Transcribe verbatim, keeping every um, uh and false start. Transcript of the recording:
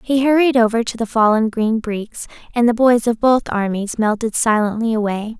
He hurried over to the fallen green Greeks, and the boys of both armies melted silently away.